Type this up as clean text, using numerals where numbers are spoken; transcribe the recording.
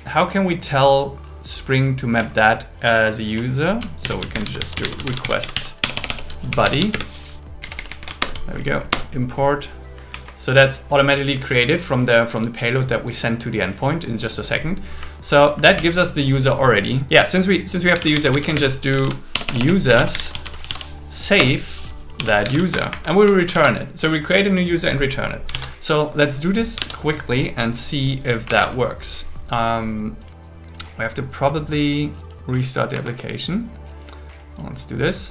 how can we tell Spring to map that as a user? So we can just do request buddy. There we go, import. So that's automatically created from the payload that we sent to the endpoint in just a second. So that gives us the user already. Yeah, since we have the user, we can just do users save that user and we'll return it. So we create a new user and return it. So let's do this quickly and see if that works. We have to probably restart the application. Let's do this.